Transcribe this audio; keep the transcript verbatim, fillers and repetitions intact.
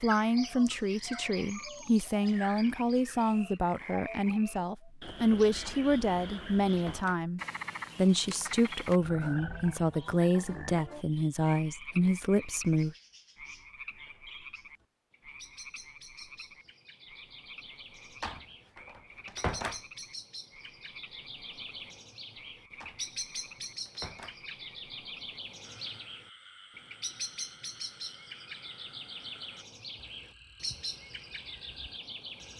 Flying from tree to tree, he sang melancholy songs about her and himself, and wished he were dead many a time. Then she stooped over him and saw the glaze of death in his eyes and his lips smooth.